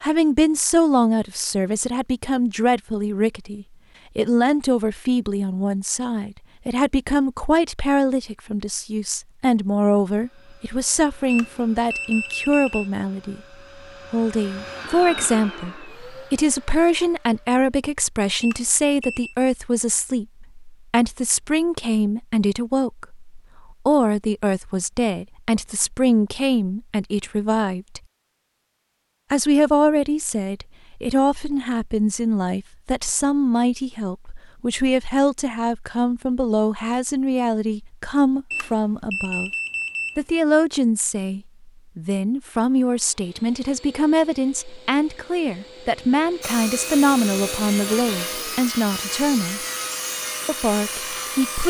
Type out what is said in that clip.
Having been so long out of service, it had become dreadfully rickety. It leant over feebly on one side. It had become quite paralytic from disuse, and moreover, it was suffering from that incurable malady, old age. For example, it is a Persian and Arabic expression to say that the earth was asleep, and the spring came and it awoke, or the earth was dead, and the spring came and it revived. As we have already said, it often happens in life that some mighty help which we have held to have come from below has in reality come from above. The theologians say, "Then from your statement it has become evident and clear that mankind is phenomenal upon the globe and not eternal." The bark he